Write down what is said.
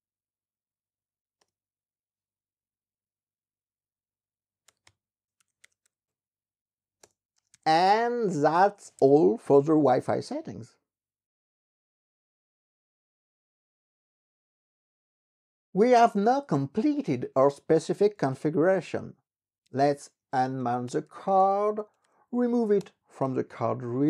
And that's all for the Wi-Fi settings. We have now completed our specific configuration. Let's unmount the card, remove it from the card reader.